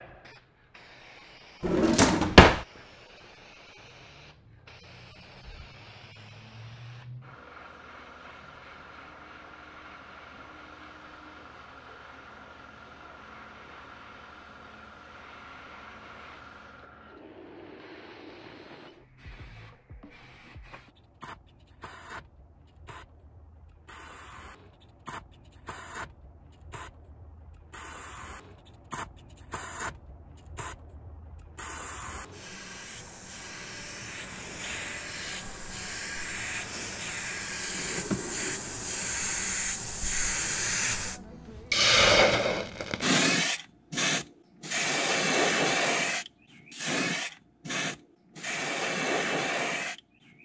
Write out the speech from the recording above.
(no speech)